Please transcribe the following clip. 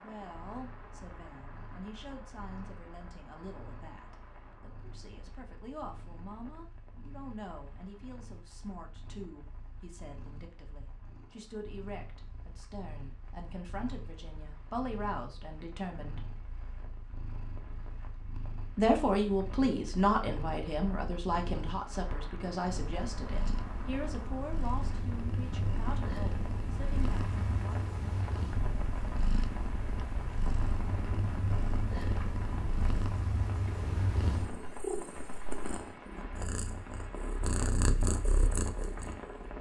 Well, said Van, and he showed signs of relenting a little at that. But Percy is perfectly awful, Mama. You don't know, and he feels so smart, too, he said vindictively. She stood erect but stern and confronted Virginia, fully roused and determined. Therefore you will please not invite him or others like him to hot suppers because I suggested it. Here is a poor, lost human creature out of hope, sitting back in the dark.